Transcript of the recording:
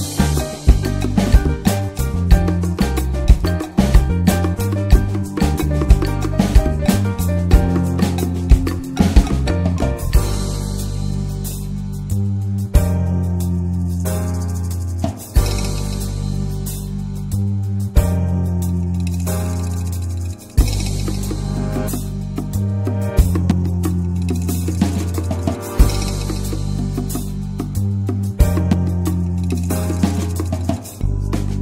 (no speech)